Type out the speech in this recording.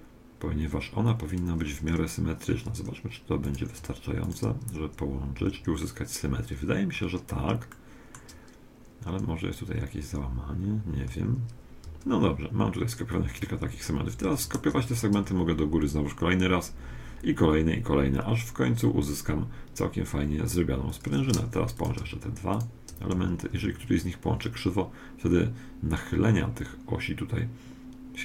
ponieważ ona powinna być w miarę symetryczna. Zobaczmy, czy to będzie wystarczające, żeby połączyć i uzyskać symetrię. Wydaje mi się, że tak, ale może jest tutaj jakieś załamanie, nie wiem. No dobrze, mam tutaj skopiowanych kilka takich segmentów. Teraz skopiować te segmenty mogę do góry znowu kolejny raz i kolejne, aż w końcu uzyskam całkiem fajnie zrobioną sprężynę. Teraz połączę jeszcze te dwa elementy. Jeżeli któryś z nich połączę krzywo, wtedy nachylenia tych osi tutaj